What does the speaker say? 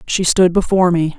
She stood before me,